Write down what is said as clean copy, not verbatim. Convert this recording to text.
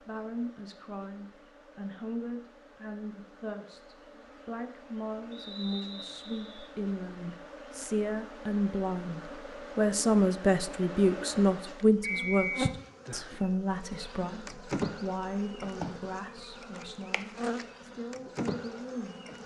barren as crime, and hungered and thirst. Black miles of moor sweep inland, sere and blind, where summer's best rebukes not winter's worst. From lattice bright, wide over grass or snow, still all the room.